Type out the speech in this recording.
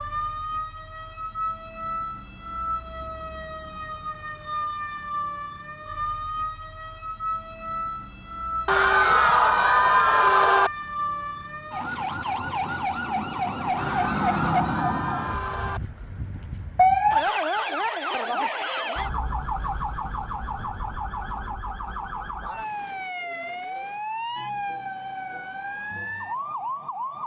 (no speech)